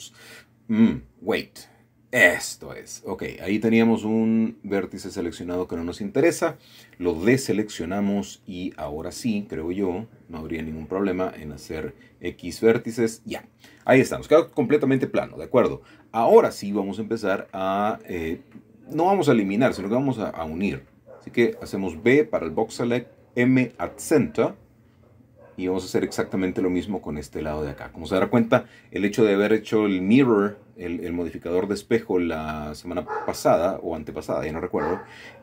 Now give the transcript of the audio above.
Wait. Esto es. Ok, ahí teníamos un vértice seleccionado que no nos interesa. Lo deseleccionamos y ahora sí, creo yo, no habría ningún problema en hacer X vértices. Ya, ahí estamos. Queda completamente plano, ¿de acuerdo? Ahora sí vamos a empezar a... no vamos a eliminar, sino que vamos a unir. Así que hacemos B para el Box Select, M at Center. Y vamos a hacer exactamente lo mismo con este lado de acá. Como se dará cuenta, el hecho de haber hecho el mirror, el modificador de espejo la semana pasada o antepasada, ya no recuerdo,